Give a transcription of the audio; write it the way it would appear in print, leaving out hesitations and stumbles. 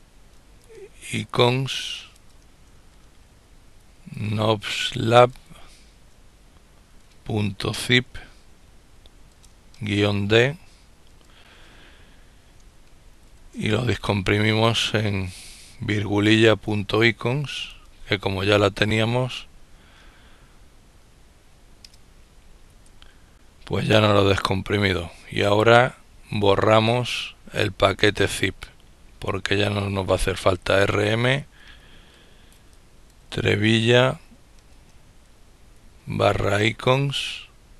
icons, nobslab.zip -d y lo descomprimimos en virgulilla.icons, que como ya la teníamos, pues ya no lo he descomprimido. Y ahora borramos el paquete zip, porque ya no nos va a hacer falta. rm /icons